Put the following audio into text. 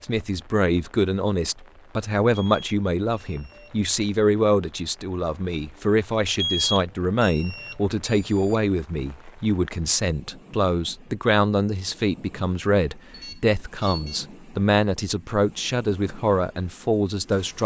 Smith is brave, good and honest, but however much you may love him, you see very well that you still love me, for if I should decide to remain, or to take you away with me, you would consent. Blows. The ground under his feet becomes red. Death comes. The man at his approach shudders with horror and falls as though struck